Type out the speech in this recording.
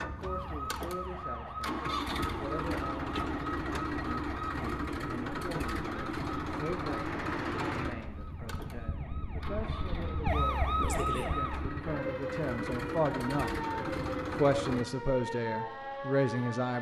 Far enough, questioned the supposed heir, raising his eyebrows.